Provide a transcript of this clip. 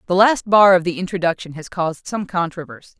The last bar of the introduction has caused some controversy.